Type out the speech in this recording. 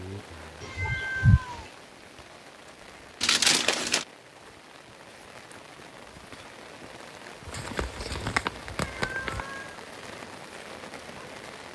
(no speech)